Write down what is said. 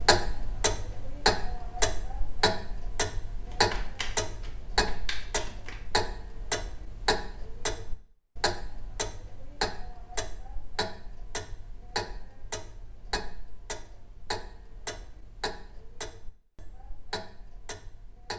(no speech)